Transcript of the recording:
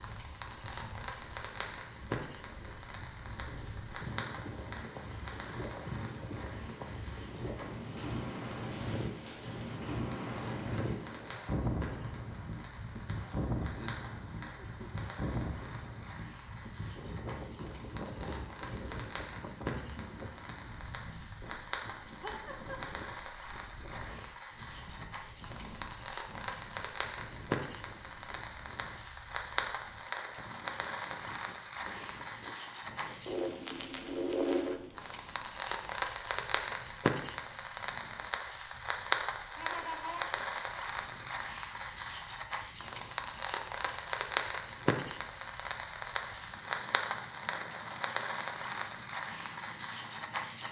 (no speech)